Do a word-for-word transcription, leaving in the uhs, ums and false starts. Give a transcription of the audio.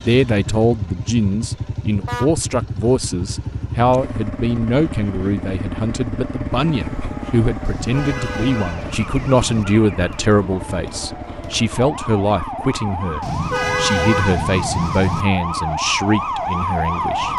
There they told the jinns in awestruck voices how it had been no kangaroo they had hunted but the Bunyan, who had pretended to be one. She could not endure that terrible face. She felt her life quitting her. She hid her face in both hands and shrieked in her anguish.